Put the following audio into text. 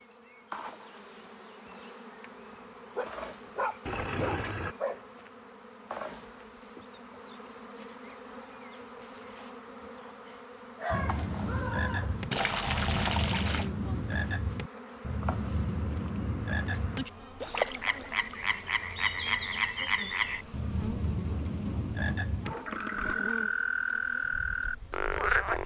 (no speech)